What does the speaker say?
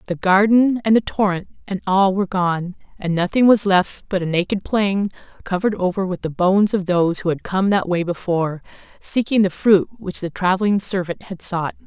the garden and the torrent, and all were gone, and nothing was left but a naked plain, covered over with the bones of those who had come that way before, seeking the fruit which the traveling servant had sought.